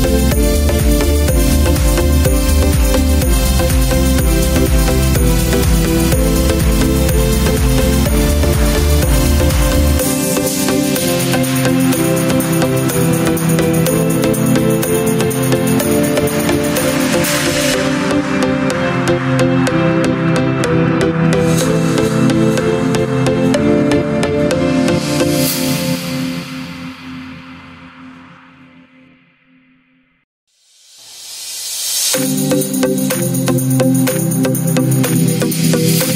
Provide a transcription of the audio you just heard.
(no speech)